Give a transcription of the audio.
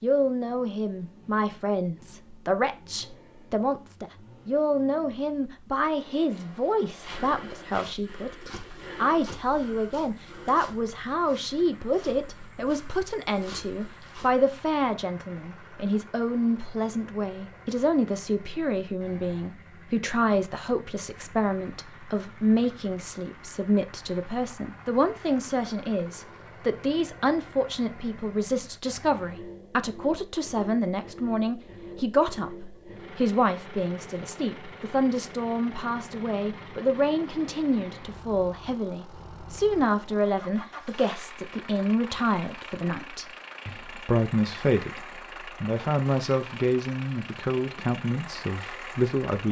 You'll know him, my friends, the wretch, the monster. You'll know him by his voice. That was how she put it. I tell you again, that was how she put it. It was put an end to by the fair gentleman in his own pleasant way. It is only the superior human being who tries the hopeless experiment of making sleep submit to the person. The one thing certain is that these unfortunate people resist discovery. At 6:45 the next morning he got up, his wife being still asleep. The thunderstorm passed away, but the rain continued to fall heavily. Soon after 11 the guests at the inn retired for the night. Brightness faded, and I found myself gazing at the cold countenance of little ugly